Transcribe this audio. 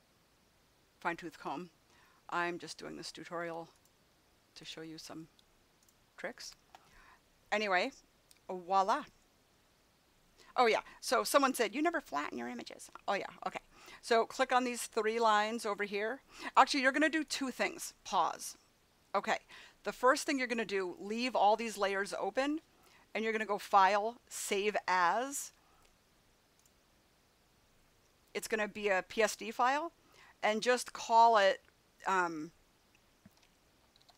fine-tooth comb. I'm just doing this tutorial to show you some tricks. Anyway, voila. Oh yeah, so someone said, you never flatten your images. Oh yeah, okay. So click on these 3 lines over here. Actually, you're going to do 2 things. Pause. Okay, the first thing you're going to do, leave all these layers open, and you're going to go File, Save As. It's going to be a PSD file, and just call it